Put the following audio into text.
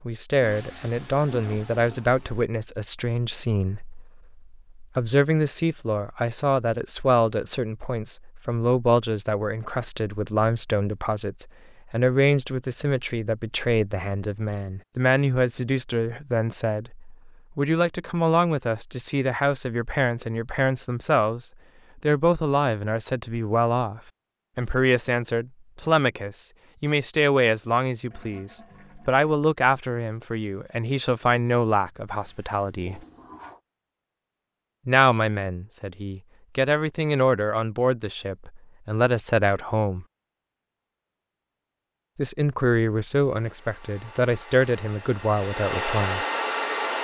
We stared, and it dawned on me that I was about to witness a strange scene. Observing the seafloor, I saw that it swelled at certain points from low bulges that were encrusted with limestone deposits and arranged with a symmetry that betrayed the hand of man. The man who had seduced her then said, "Would you like to come along with us to see the house of your parents and your parents themselves? They are both alive and are said to be well off." And Piraeus answered, "Telemachus, you may stay away as long as you please, but I will look after him for you, and he shall find no lack of hospitality." "Now, my men," said he, "get everything in order on board the ship, and let us set out home." This inquiry was so unexpected that I stared at him a good while without replying.